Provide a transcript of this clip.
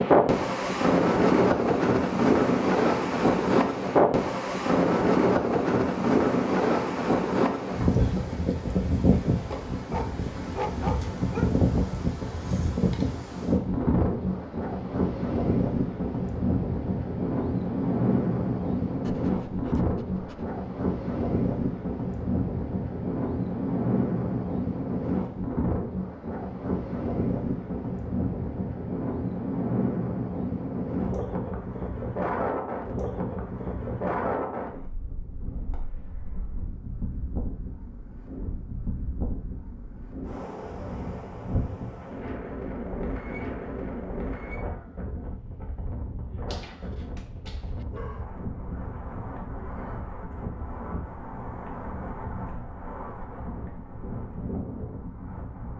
(no speech)